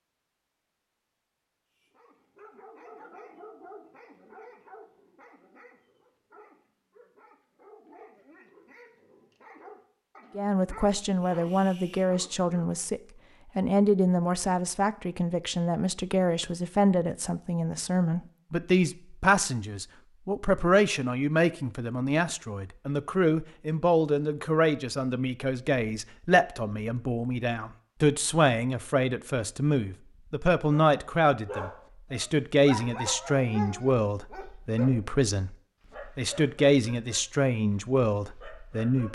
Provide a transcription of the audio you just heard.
Began with question whether one of the Garish children was sick, and ended in the more satisfactory conviction that Mr. Garish was offended at something in the sermon. But these passengers, what preparation are you making for them on the asteroid? And the crew, emboldened and courageous under Miko's gaze, leapt on me and bore me down. Stood swaying, afraid at first to move. The purple night crowded them. They stood gazing at this strange world, their new prison. They stood gazing at this strange world, their new